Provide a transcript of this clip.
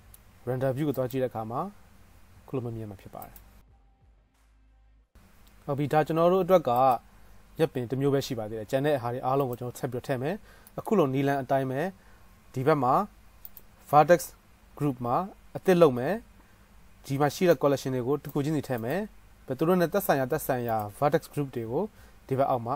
render view ကိုသွားကြည့်တဲ့အခါမှာခုလိုမမြင်မှာဖြစ်ပါတယ်ဟုတ်ပြီဒါကျွန်တော်တို့အတွက်ကရပ်ပင်တစ်မျိုးပဲရှိပါသေးတယ်ကျန်တဲ့ဟာတွေအားလုံးကိုကျွန်တော်ဆက်ပြီးထည့်မယ်အခုလိုနီလန်အတိုင်းပဲဒီဘက်မှာ vertex group မှာအသစ်လုပ်မယ်ဒီမှာရှိတဲ့ collection တွေကိုတစ်ခုချင်းစီထည့်မယ်သူတို့နဲ့သက်ဆိုင်ရာ vertex group တွေကိုဒီဘက်အောက်မှာ